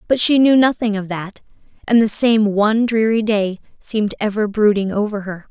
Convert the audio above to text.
But she knew nothing of that, and the same one dreary day seemed ever brooding over her.